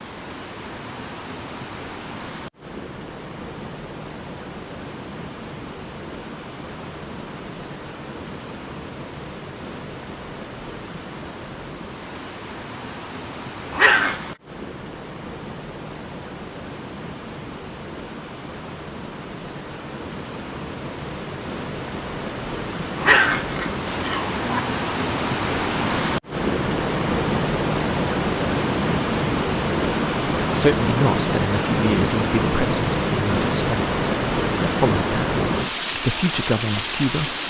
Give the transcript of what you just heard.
Certainly not that in a few years he would be the President of the United States. That followed that war, the future governor of Cuba